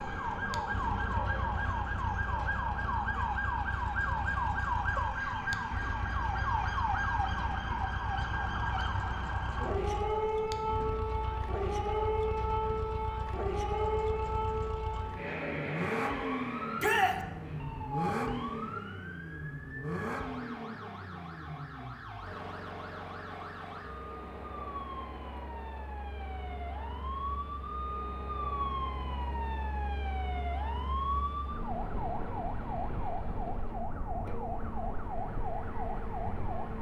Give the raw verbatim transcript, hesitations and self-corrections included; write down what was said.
(no speech)